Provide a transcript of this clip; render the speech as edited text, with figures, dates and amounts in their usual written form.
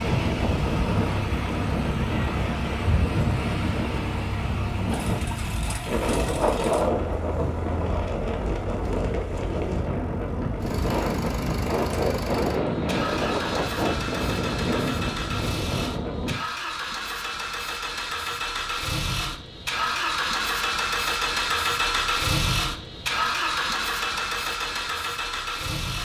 (no speech)